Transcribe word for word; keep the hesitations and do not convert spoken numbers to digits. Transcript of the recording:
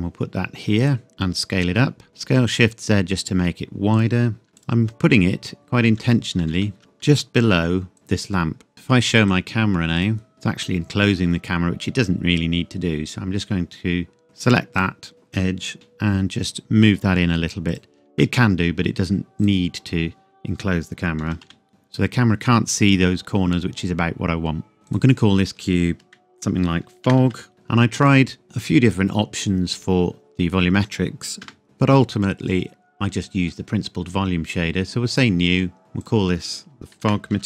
We'll put that here and scale it up. Scale Shift Z just to make it wider. I'm putting it quite intentionally just below this lamp. If I show my camera now, it's actually enclosing the camera, which it doesn't really need to do. So I'm just going to select that edge and just move that in a little bit. It can do, but it doesn't need to enclose the camera. So the camera can't see those corners, which is about what I want. We're going to call this cube something like fog. And I tried a few different options for the volumetrics, but ultimately I just used the principled volume shader. So we'll say new, we'll call this the fog material.